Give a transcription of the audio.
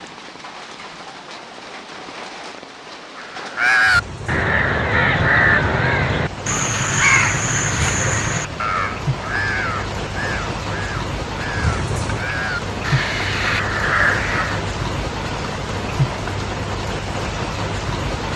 (no speech)